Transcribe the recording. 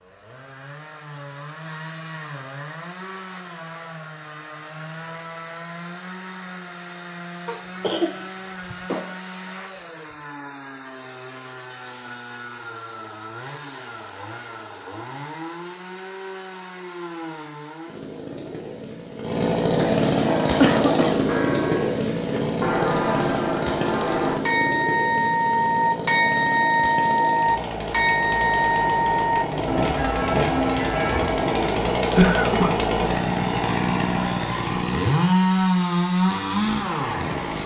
(no speech)